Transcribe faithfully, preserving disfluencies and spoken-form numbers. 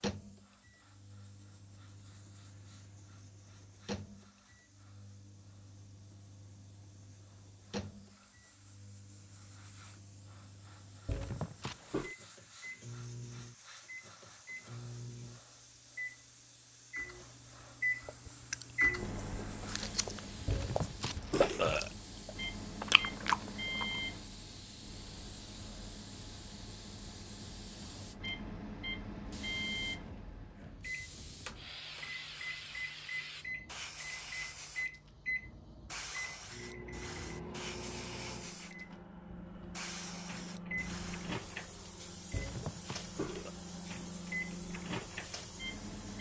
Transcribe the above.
(no speech)